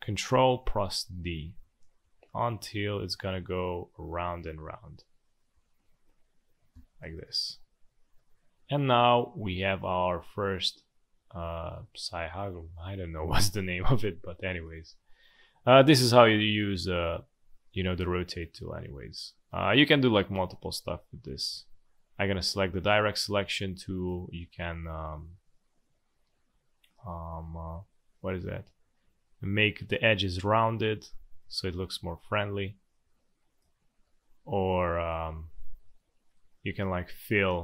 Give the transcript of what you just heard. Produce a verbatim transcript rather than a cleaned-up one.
Control plus D until it's gonna go round and round like this. And now we have our first uh, Cyhagl. I don't know what's the name of it, but anyways, uh, this is how you use uh, you know, the rotate tool. Anyways, uh, you can do like multiple stuff with this. I'm gonna select the direct selection tool. You can um, um, uh, what is that? Make the edges rounded so it looks more friendly, or um, you can like fill